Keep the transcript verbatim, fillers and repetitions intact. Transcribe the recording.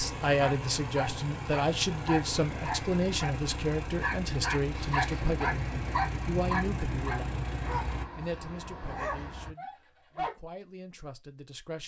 I added the suggestion that I should give some explanation of his character and history to Mister Peggotty, who I knew could be relied upon, and that to Mister Peggotty should be quietly entrusted the discretion